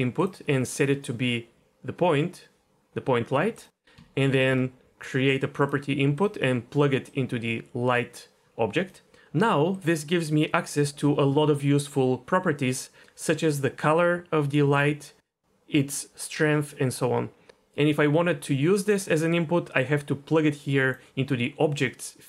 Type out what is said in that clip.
input and set it to be the point light, and then create a property input and plug it into the light object. Now this gives me access to a lot of useful properties, such as the color of the light, its strength, and so on. And if I wanted to use this as an input, I have to plug it here into the objects